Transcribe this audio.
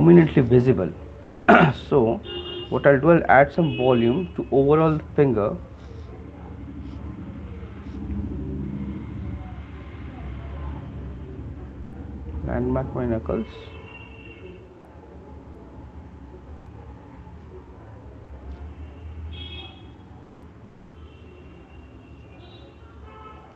prominently visible. So what I'll do, I'll add some volume to overall finger. Landmark my knuckles.